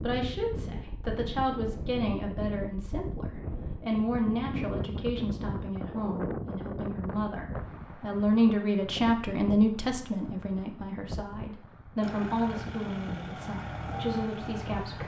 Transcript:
But I should say that the child was getting a better and simpler and more natural education stopping at home and helping her mother, and learning to read a chapter in the New Testament every night by her side, than from all the schooling under the sun, which is ellipses caps